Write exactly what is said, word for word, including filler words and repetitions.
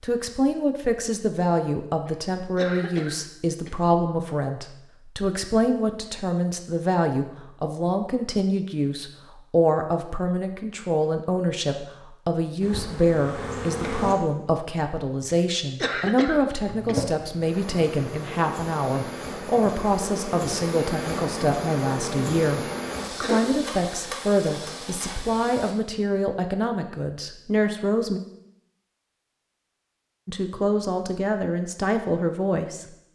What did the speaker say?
To explain what fixes the value of the temporary use is the problem of rent. To explain what determines the value of long-continued use or of permanent control and ownership of a use bearer is the problem of capitalization. A number of technical steps may be taken in half an hour, or a process of a single technical step may last a year. Climate affects further the supply of material economic goods. Nurse Rosemary to close altogether and stifle her voice.